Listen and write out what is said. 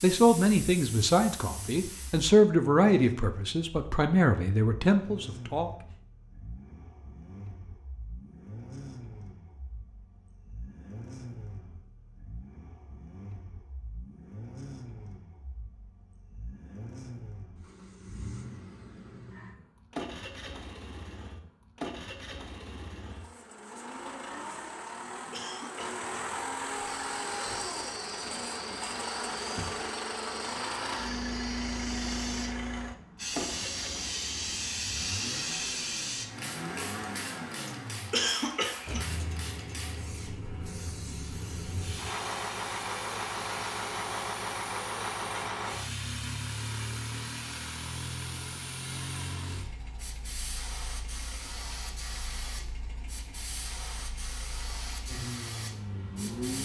They sold many things besides coffee and served a variety of purposes, but primarily they were temples of talk.